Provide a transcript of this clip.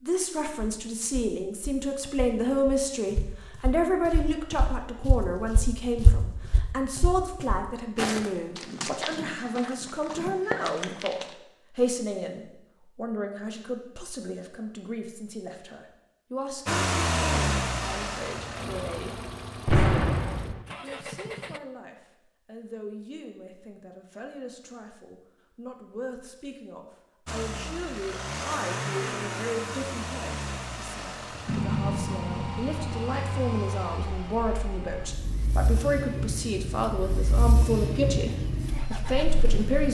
This reference to the ceiling seemed to explain the whole mystery, and everybody looked up at the corner whence he came from, and saw the flag that had been removed. What under heaven has come to her now? He thought, hastening in, wondering how she could possibly have come to grief since he left her. You ask me? You have saved my life, and though you may think that a valueless trifle, not worth speaking of, I assure you I feel in a very different place, he said, with a half-smile. He lifted the light form in his arms and bore it from the boat, but before he could proceed farther with his arm full of pity, a faint but imperious